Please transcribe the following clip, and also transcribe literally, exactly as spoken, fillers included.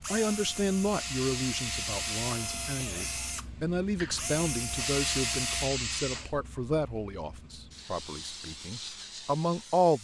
I understand not your illusions about lines and angles, and I leave expounding to those who have been called and set apart for that holy office, properly speaking, among all